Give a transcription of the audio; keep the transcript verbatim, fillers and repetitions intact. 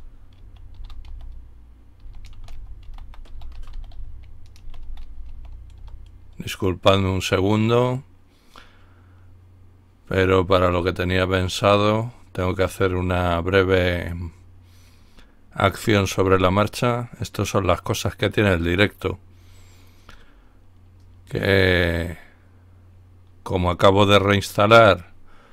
Disculpadme un segundo, pero para lo que tenía pensado tengo que hacer una breve acción sobre la marcha. Estas son las cosas que tiene el directo, que como acabo de reinstalar